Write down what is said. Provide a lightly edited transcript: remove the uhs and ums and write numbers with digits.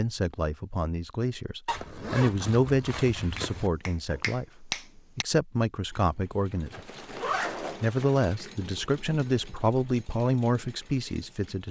insect life upon these glaciers, and there was no vegetation to support insect life, except microscopic organisms. Nevertheless, the description of this probably polymorphic species fits a